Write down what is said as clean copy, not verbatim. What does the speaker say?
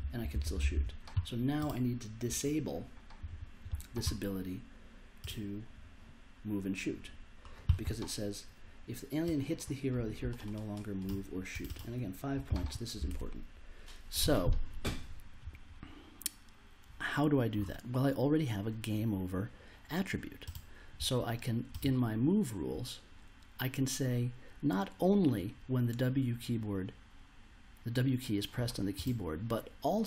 and I can still shoot. So now I need to disable this ability to move and shoot, because it says if the alien hits the hero can no longer move or shoot. And again, 5 points, this is important. So how do I do that? Well, I already have a game over attribute. So I can, in my move rules, I can say not only when the W key is pressed on the keyboard, but also